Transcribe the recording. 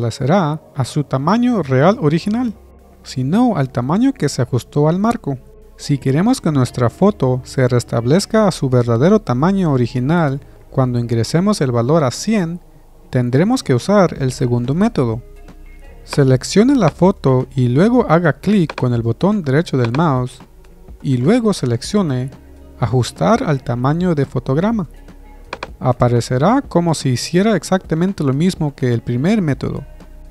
será a su tamaño real original, sino al tamaño que se ajustó al marco. Si queremos que nuestra foto se restablezca a su verdadero tamaño original cuando ingresemos el valor a 100, tendremos que usar el segundo método. Seleccione la foto y luego haga clic con el botón derecho del mouse y luego seleccione Ajustar al tamaño de fotograma. Aparecerá como si hiciera exactamente lo mismo que el primer método.